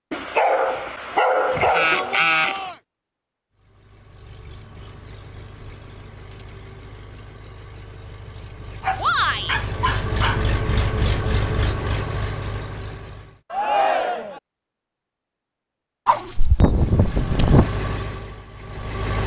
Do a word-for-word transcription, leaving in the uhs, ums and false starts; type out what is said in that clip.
Why?